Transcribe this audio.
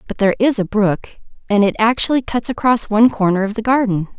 but there is a brook, and it actually cuts across one corner of the garden.